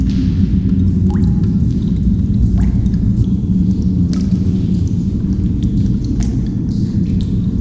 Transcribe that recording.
(no speech)